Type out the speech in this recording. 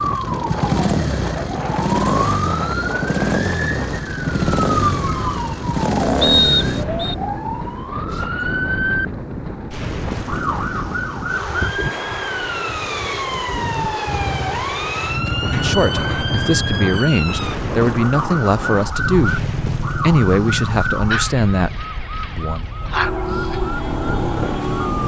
In short, if this could be arranged, there would be nothing left for us to do. Anyway, we should have to understand that. 1.